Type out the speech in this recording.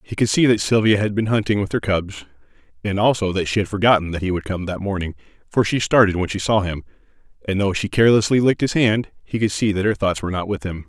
He could see that Sylvia had been hunting with her cubs, and also that she had forgotten that he would come that morning, for she started when she saw him, and though she carelessly licked his hand, he could see that her thoughts were not with him.